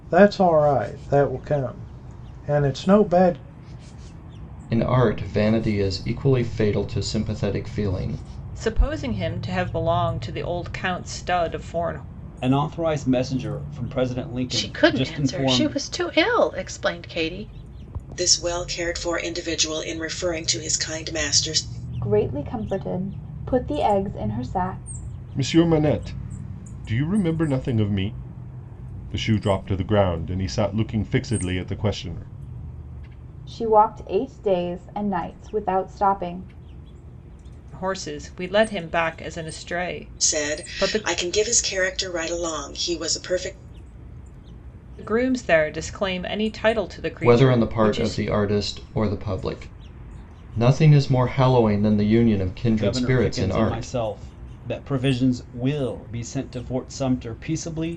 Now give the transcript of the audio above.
That's alright, that will come. And it's no bad... In art, vanity is equally fatal to sympathetic feeling. Supposing him to have belonged to the old Count's stud of foreign... An authorized messenger from President Lincoln... She couldn't answer. She was too ill, explained Katie. This well-cared-for individual, in referring to his kind masters... Greatly comforted, put the eggs in her sack. Monsieur Manette, do you remember nothing of me? The shoe dropped to the ground, and he sat looking fixedly at the questioner. She walked 8 days and nights without stopping. Horses, we led him back as an estray. Said, I can give his character right along. He was a perfect... The grooms there disclaim any title to the creature. Whether on the part of the artist or the public. Nothing is more hallowing than the union of kindred spirits in art. Myself, that provisions will be sent to Fort Sumter peaceably